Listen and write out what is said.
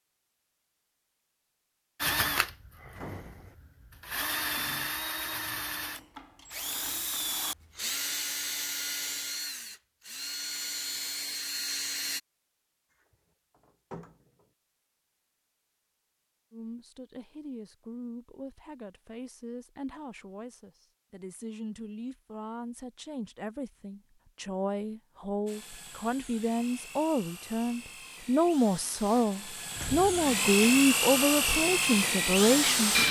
Stood a hideous group with haggard faces and harsh voices. The decision to leave France had changed everything. Joy, hope, confidence all returned. No more sorrow, no more grief over approaching separation.